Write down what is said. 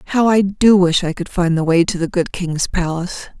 How I do wish I could find the way to the good king's palace.